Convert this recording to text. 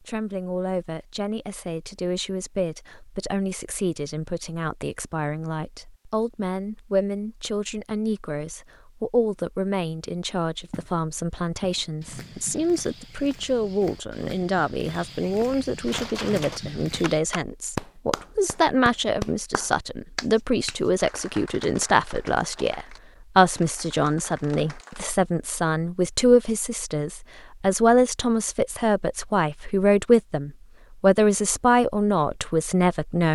Trembling all over, Jenny essayed to do as she was bid, but only succeeded in putting out the expiring light. Old men, women, children and Negroes were all that remained in charge of the farms and plantations. It seems that the preacher Walton in Derby has been warned that we shall be delivered to him 2 days hence. What was that matter of Mr. Sutton, the priest who was executed in Stafford last year? Asked Mr. John suddenly. The 7th son, with 2 of his sisters, as well as Thomas Fitzherbert's wife, who rode with them. Whether as a spy or not was never known.